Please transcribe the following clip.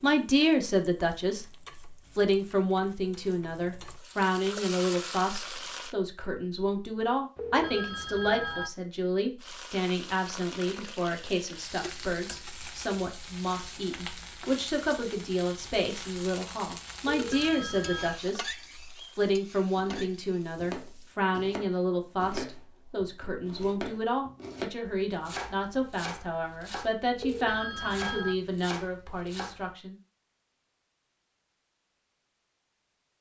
"My dear," said the Duchess, flitting from one thing to another, frowning and a little fussed, "those curtains won't do at all." "I think it's delightful," said Julie, standing absently before a case of stuffed birds, somewhat moth eaten, which took up a good deal of space in the little hall. "My dear," said the Duchess, flitting from one thing to another, frowning and a little fussed, "those curtains won't do at all." Teacher hurried off, not so fast, however, but that she found time to leave a number of parting instructions.